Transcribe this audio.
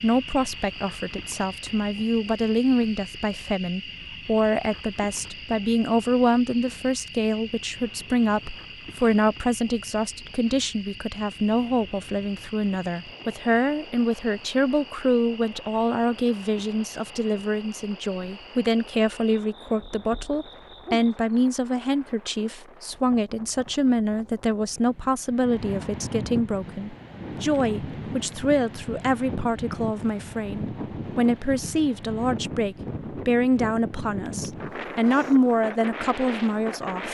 No prospect offered itself to my view but a lingering death by famine, or, at the best, by being overwhelmed in the first gale which should spring up, for in our present exhausted condition we could have no hope of living through another. With her, and with her terrible crew, went all our gay visions of deliverance and joy. We then carefully recorked the bottle, and, by means of a handkerchief, swung it in such a manner that there was no possibility of its getting broken. Joy, which thrilled through every particle of my frame, when I perceived a large brig bearing down upon us, and not more than a couple of miles off.